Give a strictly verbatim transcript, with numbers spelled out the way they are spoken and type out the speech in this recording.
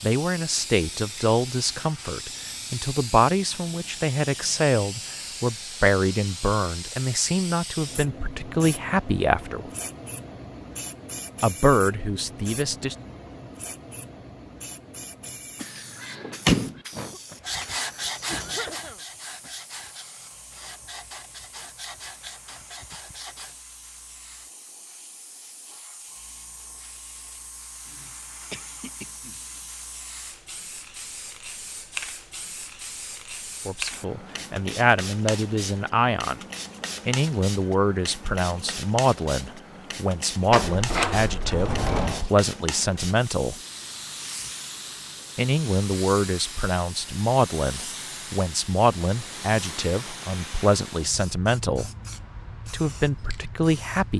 They were in a state of dull discomfort until the bodies from which they had exhaled were buried and burned, and they seemed not to have been particularly happy afterward. A bird whose thievish dis- corpseful, and the atom embedded is an ion. In England, the word is pronounced maudlin, whence maudlin, adjective, pleasantly sentimental. In England, the word is pronounced maudlin, whence maudlin, adjective, unpleasantly sentimental. To have been particularly happy